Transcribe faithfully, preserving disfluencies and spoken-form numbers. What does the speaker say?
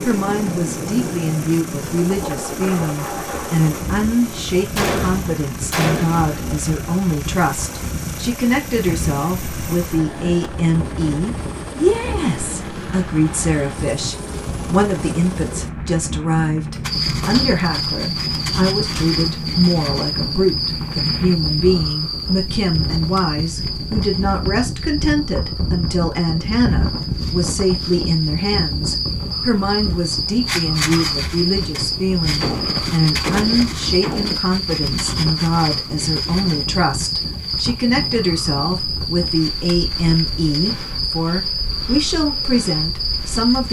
Her mind was deeply imbued with religious feeling and an unshaken confidence in God as her only trust. She connected herself with the A M E. Yes, agreed Sarah Fish. One of the infants just arrived. Under Hackler, I was treated more like a brute than a human being. McKim and Wise, who did not rest contented until Aunt Hannah was safely in their hands. Her mind was deeply imbued with religious feeling and an unshaken confidence in God as her only trust. She connected herself with the A M E, for we shall present some of the